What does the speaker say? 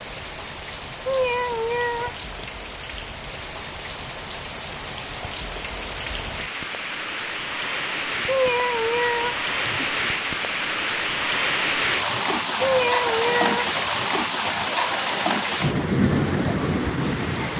(no speech)